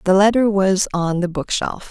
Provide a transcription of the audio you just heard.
The letter was on the bookshelf.